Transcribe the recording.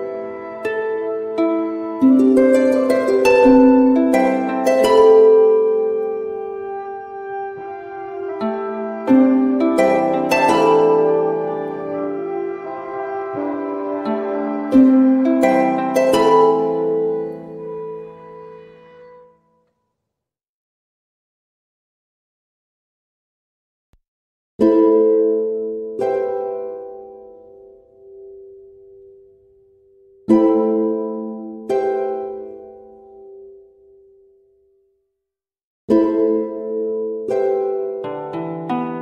(no speech)